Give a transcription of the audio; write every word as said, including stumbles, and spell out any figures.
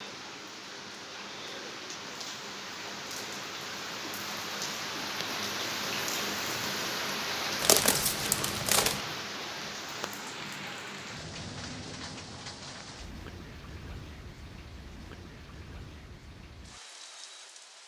(no speech)